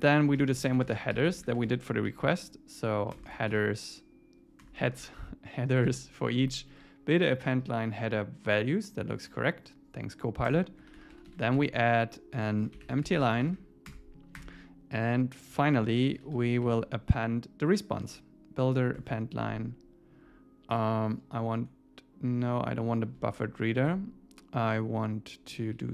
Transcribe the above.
Then we do the same with the headers that we did for the request. So headers for each. Build a append line header values. That looks correct. Thanks, Copilot. Then we add an empty line. And finally, we will append the response. Builder append line. I don't want a buffered reader. I want to do